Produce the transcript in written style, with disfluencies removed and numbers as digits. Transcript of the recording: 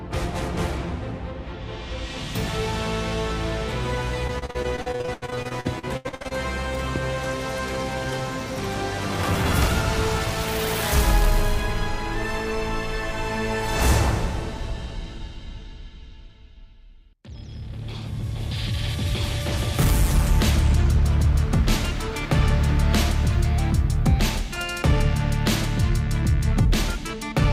(no speech)